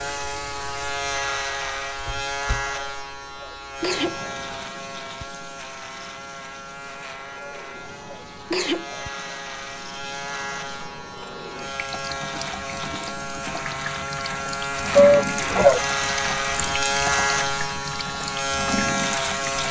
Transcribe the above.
(no speech)